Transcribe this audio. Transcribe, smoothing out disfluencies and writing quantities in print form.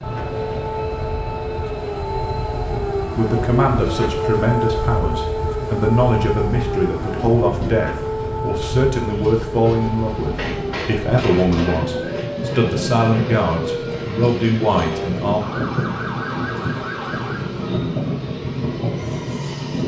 With the command of such tremendous powers, and the knowledge of a mystery that could hold off death, was certainly worth falling in love with, if ever woman was, stood the silent guards, robed in white and armed.